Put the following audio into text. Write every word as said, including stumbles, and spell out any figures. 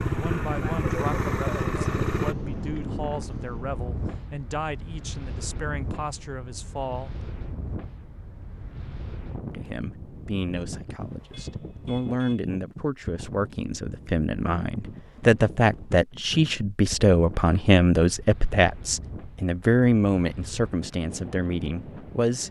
One by one brought the revellers into the blood-bedewed halls of their revel, and died each in the despairing posture of his fall. Him, being no psychologist, nor learned in the tortuous workings of the feminine mind, that the fact that she should bestow upon him those epithets in the very moment and circumstance of their meeting was